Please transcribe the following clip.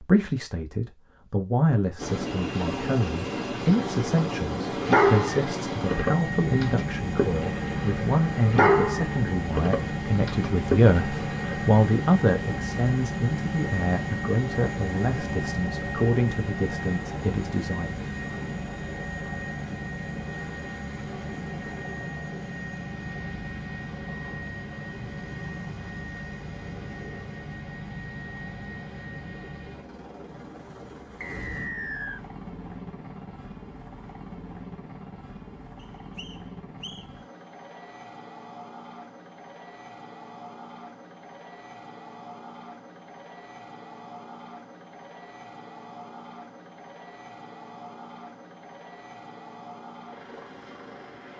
Briefly stated, the wireless system of Marconi, in its essentials, consists of a powerful induction coil with one end of the secondary wire connected with the Earth, while the other extends into the air a greater or less distance according to the distance it is designed.